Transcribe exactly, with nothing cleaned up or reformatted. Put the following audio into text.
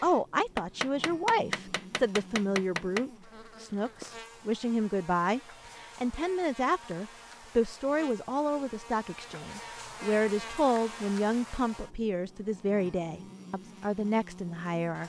"Oh, I thought she was your wife," said the familiar brute, Snooks, wishing him goodbye. And ten minutes after, the story was all over the stock exchange, where it is told when young Pump appears to this very day. Are the next in the hierarchy.